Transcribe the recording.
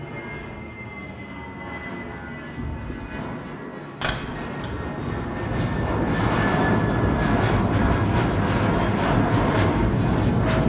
(no speech)